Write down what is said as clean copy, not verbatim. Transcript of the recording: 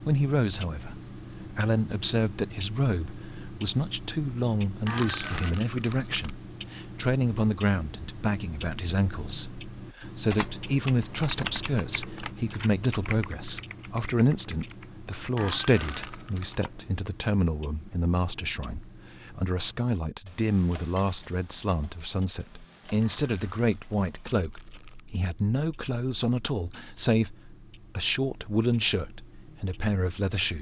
When he rose, however, Alan observed that his robe was much too long and loose for him in every direction, trailing upon the ground and bagging about his ankles, so that even with trussed-up skirts he could make little progress. After an instant, the floor steadied, and we stepped into the terminal room in the Master Shrine, under a skylight dim with the last red slant of sunset. Instead of the great white cloak, he had no clothes on at all, save a short woolen shirt and a pair of leather shoes.